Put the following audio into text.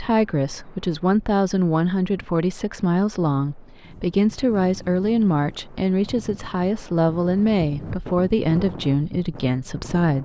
Tigris, which is 1,146 miles long, begins to rise early in March and reaches its highest level in May. Before the end of June, it again subsides.